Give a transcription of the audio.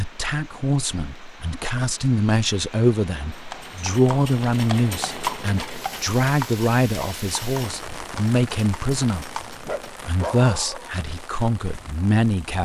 attack horsemen and, casting the meshes over them, draw the running noose and drag the rider off his horse and make him prisoner. And thus had he conquered many